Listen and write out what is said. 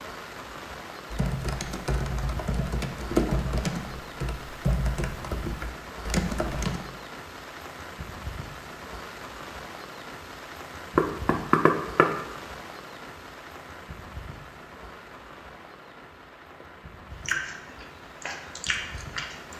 (no speech)